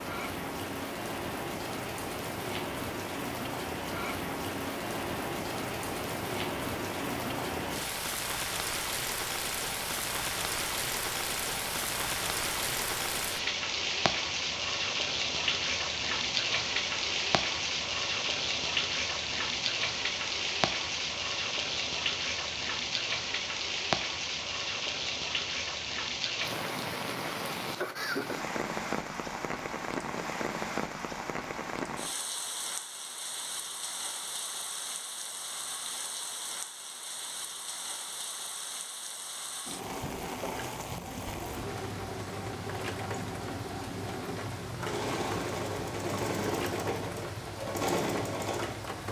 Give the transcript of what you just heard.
(no speech)